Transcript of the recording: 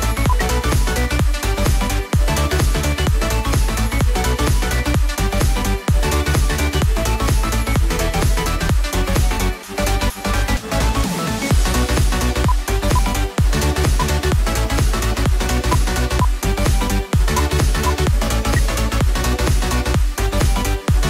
(no speech)